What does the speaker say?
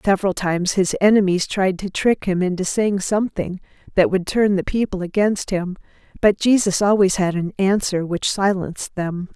Several times his enemies tried to trick him into saying something that would turn the people against him, but Jesus always had an answer which silenced them.